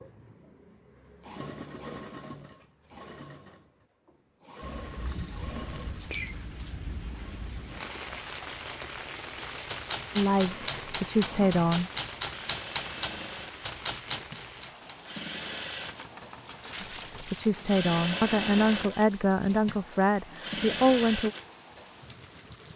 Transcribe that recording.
Light, which is head on. Which is head on. Mother and Uncle Edgar and Uncle Fred, they all went to